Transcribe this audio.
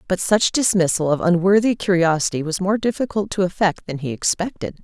But such dismissal of unworthy curiosity was more difficult to effect than he expected.